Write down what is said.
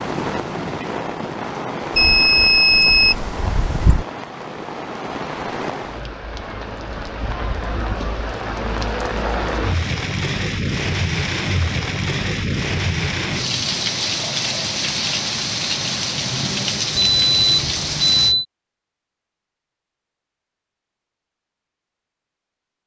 (no speech)